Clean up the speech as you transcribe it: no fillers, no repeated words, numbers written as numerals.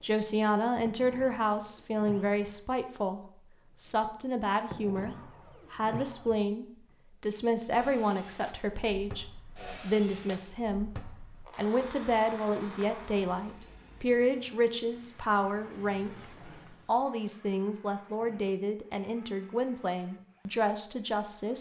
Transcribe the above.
Josiana entered her house feeling very spiteful, supped in a bad humor, had the spleen, dismissed everyone except her page, then dismissed him, and went to bed while it was yet daylight. Peerage, riches, power, rank, all these things left Lord David and entered Gwynplaine. Dressed to justice,